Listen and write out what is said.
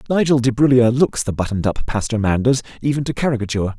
Nigel de Brullier looks the buttoned-up Pastor Manders, even to caricature.